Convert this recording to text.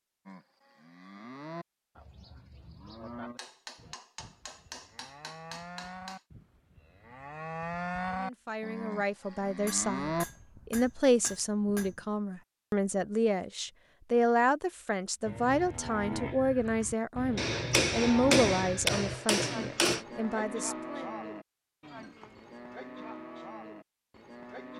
Firing a rifle by their side, in the place of some wounded comrade. At Liège, they allowed the French the vital time to organize their army and immobilize on the frontier, and by the spring